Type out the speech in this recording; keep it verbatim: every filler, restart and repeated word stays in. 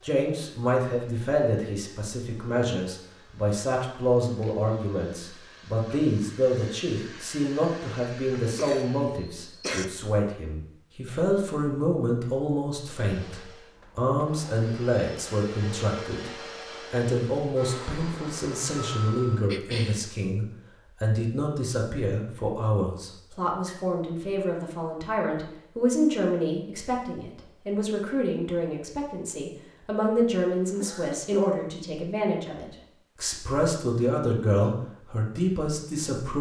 James might have defended his pacific measures by such plausible arguments, but these, though achieved, seem not to have been the sole motives which swayed him. He felt for a moment almost faint. Arms and legs were contracted, and an almost painful sensation lingered in the skin, and did not disappear for hours. Plot was formed in favor of the fallen tyrant, who was in Germany expecting it, and was recruiting during expectancy among the Germans and Swiss in order to take advantage of it. Expressed to the other girl her deepest disapproval